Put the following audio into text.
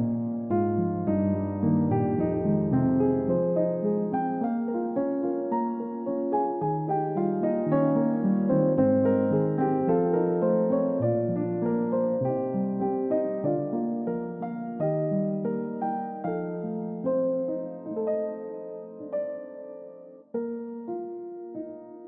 (no speech)